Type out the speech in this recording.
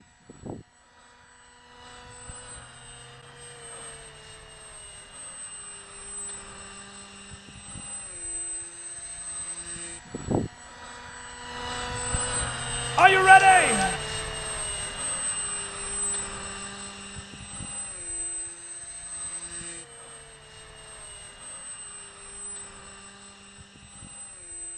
Are you ready?